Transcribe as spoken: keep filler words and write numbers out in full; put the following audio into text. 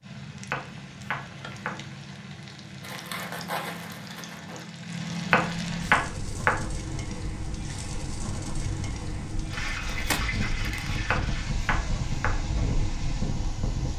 (no speech)